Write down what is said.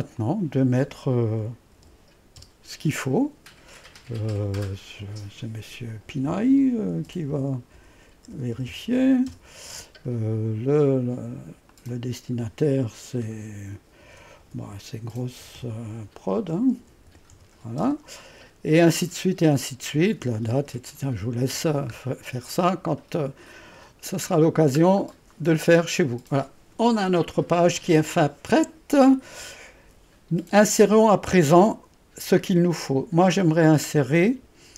maintenant de mettre ce qu'il faut. C'est M. Pinaille qui va vérifier. Le destinataire, c'est grosse prod, hein. Voilà. Et ainsi de suite, la date, etc. Je vous laisse faire ça quand ce sera l'occasion de le faire chez vous. Voilà. On a notre page qui est enfin prête. Insérons à présent ce qu'il nous faut. Moi, j'aimerais insérer